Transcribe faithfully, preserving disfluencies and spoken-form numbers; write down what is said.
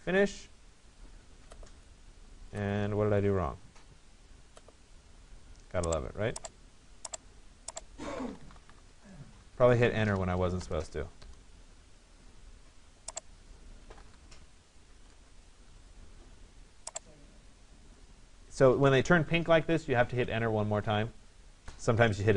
Finish. And what did I do wrong? Gotta love it, right? Probably hit enter when I wasn't supposed to. So when they turn pink like this, you have to hit enter one more time. Sometimes you hit